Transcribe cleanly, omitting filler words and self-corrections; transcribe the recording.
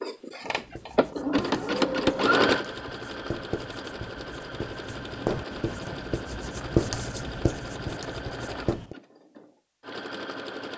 (no speech)